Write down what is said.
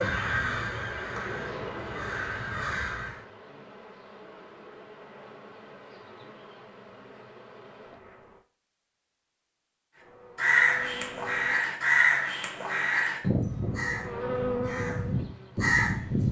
(no speech)